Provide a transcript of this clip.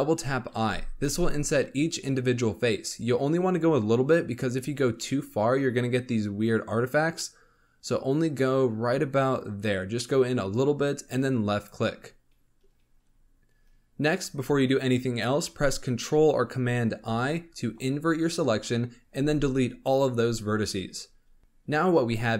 Double tap I. This will inset each individual face. You only want to go a little bit because if you go too far, you're going to get these weird artifacts. So only go right about there. Just go in a little bit and then left click. Next, before you do anything else, press Ctrl or Command I to invert your selection and then delete all of those vertices. Now what we have